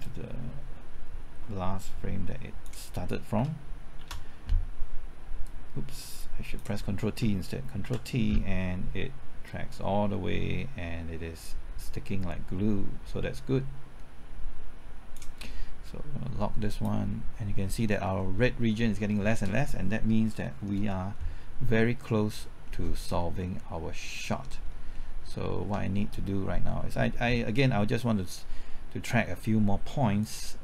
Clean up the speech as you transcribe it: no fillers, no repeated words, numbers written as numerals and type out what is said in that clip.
to the last frame that it started from. Oops, I should press Ctrl T instead. Ctrl T, and it tracks all the way, and it is sticking like glue, so that's good. So I'm going to lock this one, and you can see that our red region is getting less and less, and that means that we are very close to solving our shot. So what I need to do right now is I just want to track a few more points